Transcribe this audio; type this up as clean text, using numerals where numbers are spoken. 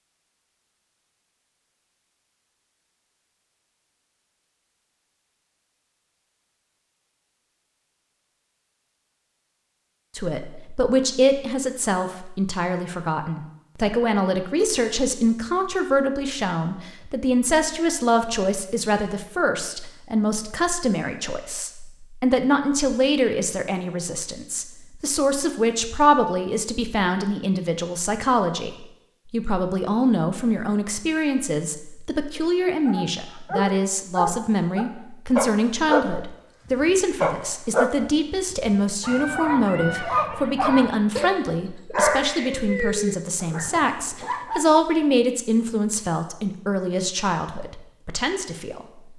to it, but which it has itself entirely forgotten. Psychoanalytic research has incontrovertibly shown that the incestuous love choice is rather the first and most customary choice, and that not until later is there any resistance, the source of which probably is to be found in the individual's psychology. You probably all know from your own experiences the peculiar amnesia, that is, loss of memory, concerning childhood. The reason for this is that the deepest and most uniform motive for becoming unfriendly, especially between persons of the same sex, has already made its influence felt in earliest childhood, or tends to feel.